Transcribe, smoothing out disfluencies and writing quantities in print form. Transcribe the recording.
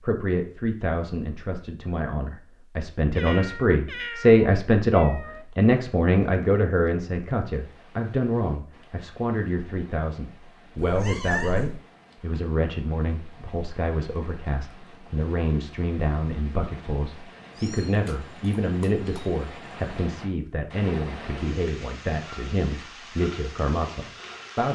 appropriate 3,000 entrusted to my honor. I spent it on a spree. Say I spent it all. And next morning I'd go to her and say, Katya, I've done wrong. I've squandered your 3,000. Well, is that right? It was a wretched morning. The whole sky was overcast, and the rain streamed down in bucketfuls. He could never, even a minute before, have conceived that anyone could behave like that to him, Mitya Karamazov.